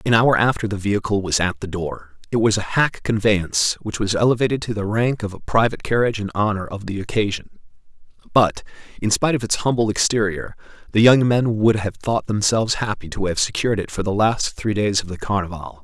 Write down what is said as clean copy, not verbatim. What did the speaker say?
An hour after the vehicle was at the door. It was a hack conveyance, which was elevated to the rank of a private carriage in honor of the occasion. But, in spite of its humble exterior, the young men would have thought themselves happy to have secured it for the last 3 days of the Carnival.